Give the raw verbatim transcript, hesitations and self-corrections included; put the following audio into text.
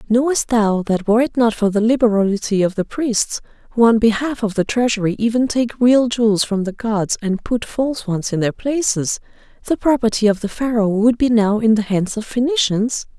Knowest thou that were it not for the liberality of the priests, who on behalf of the treasury even take real jewels from the gods and put false ones in their places, the property of the pharaoh would be now in the hands of Phoenicians?